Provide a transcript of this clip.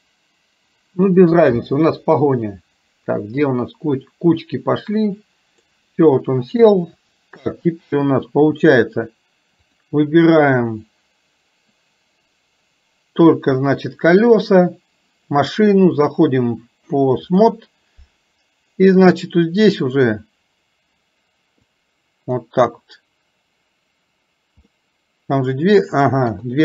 Ну, без разницы, у нас погоня. Так, где у нас кучки пошли? Все, вот он сел. Так, теперь у нас получается, выбираем только, значит, колеса, машину, заходим по смот. И, значит, вот здесь уже вот так вот. Там же две